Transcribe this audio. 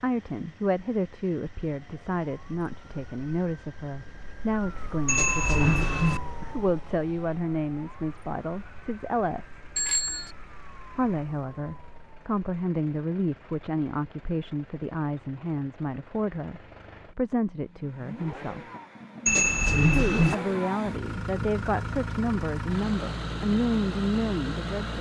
Ireton, who had hitherto appeared decided not to take any notice of her, now exclaimed with a laugh, "I will tell you what her name is, Miss Bydel. 'Tis L.S." Harleigh, however, comprehending the relief which any occupation for the eyes and hands might afford her, presented it to her himself. True of the reality that they've got such numbers and millions of registered